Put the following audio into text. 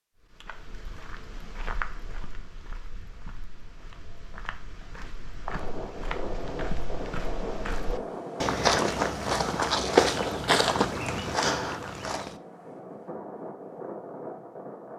(no speech)